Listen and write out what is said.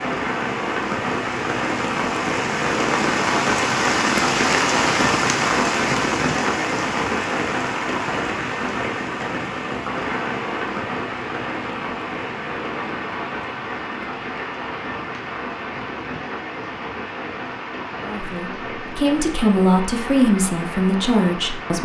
Came to Camelot to free himself from the charge.